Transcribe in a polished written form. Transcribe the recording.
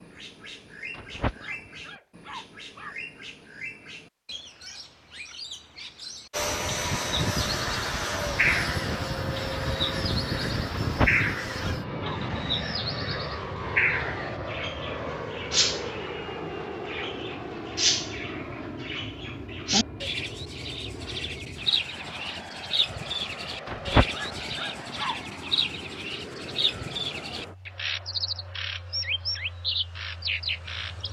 (no speech)